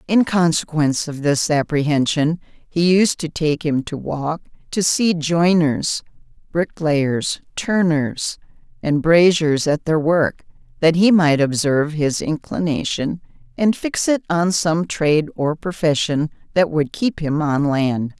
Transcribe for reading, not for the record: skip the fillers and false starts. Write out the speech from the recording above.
In consequence of this apprehension, he used to take him to walk to see joiners, bricklayers, turners, and braziers at their work, that he might observe his inclination and fix it on some trade or profession that would keep him on land.